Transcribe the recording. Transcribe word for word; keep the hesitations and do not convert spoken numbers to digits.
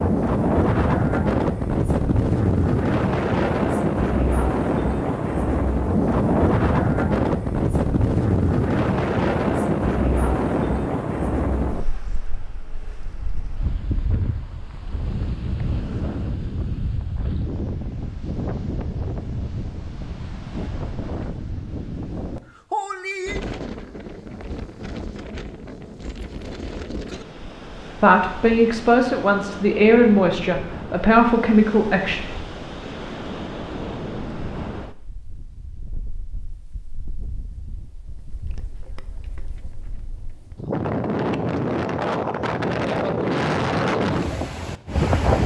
But, being exposed at once to the air and moisture, a powerful chemical action